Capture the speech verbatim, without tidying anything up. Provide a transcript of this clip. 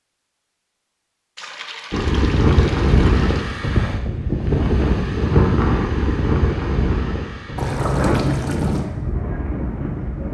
(no speech)